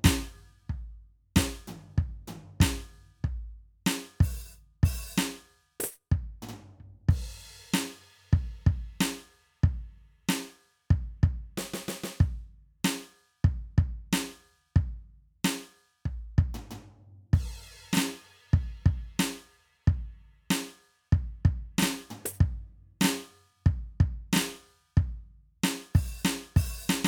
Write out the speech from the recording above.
(no speech)